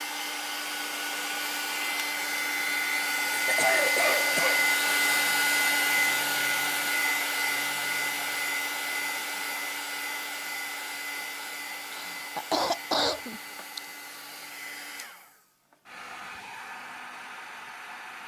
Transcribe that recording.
(no speech)